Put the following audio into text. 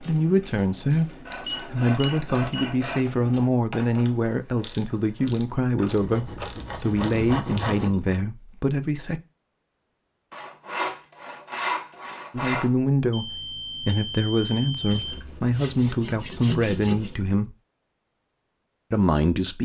Then you returned, sir, and my brother thought he would be safer on the moor than anywhere else until the hue and cry was over. So we lay in hiding there, but every second I opened the window, and if there was an answer, my husband took out some bread and ate to him. A mind to speak.